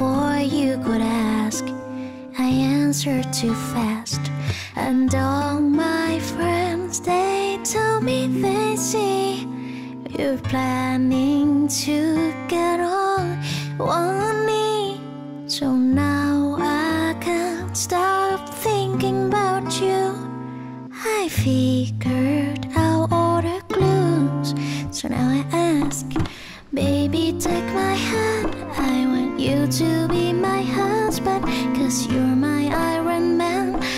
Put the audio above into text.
Before you could ask, I answered too fast. And all my friends, they told me they see you're planning to get on one knee. So now I can't stop thinking about you. I figured out all the clues, so now I ask, baby, take my hand. I want you to be my husband, 'cause you're my Iron Man.